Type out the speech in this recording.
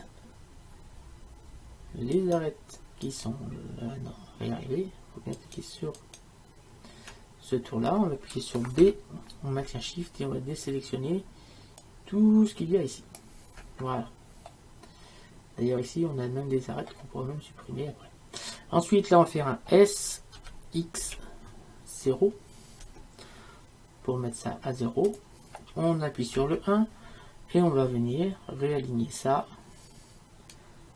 Les arêtes qui sont là, non, on va y arriver. Il faut bien cliquer sur ce tour là, on va cliquer sur B, on maintient Shift et on va désélectionner tout ce qu'il y a ici. Voilà. D'ailleurs ici on a même des arêtes qu'on pourra même supprimer après. Ensuite là on va faire un SX0 pour mettre ça à 0. On appuie sur le 1 et on va venir réaligner ça